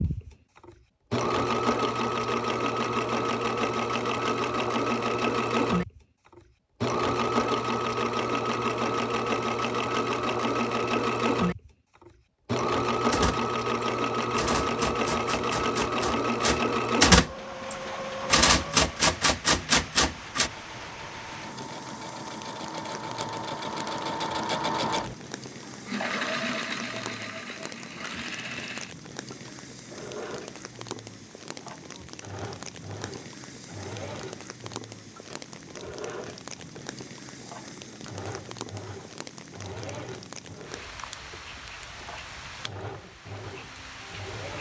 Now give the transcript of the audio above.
(no speech)